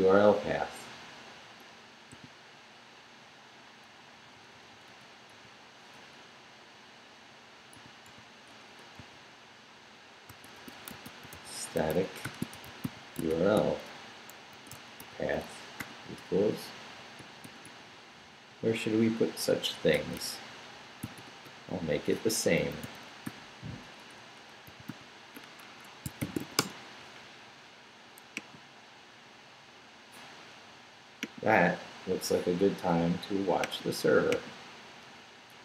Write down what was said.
URL path. Static URL path equals, where should we put such things? I'll make it the same. That looks like a good time to watch the server.